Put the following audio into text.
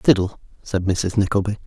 "Fiddle," said Mrs. Nickleby.